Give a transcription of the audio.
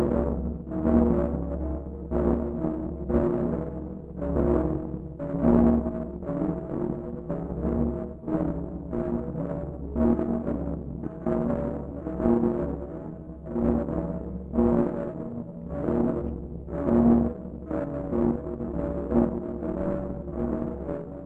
(no speech)